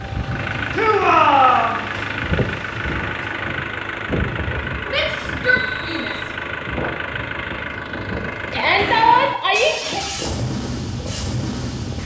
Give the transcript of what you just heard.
Mr. Penis. And are you